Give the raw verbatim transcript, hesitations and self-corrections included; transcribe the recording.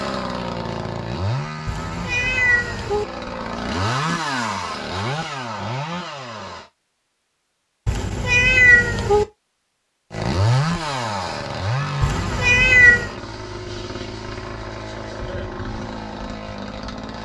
(no speech)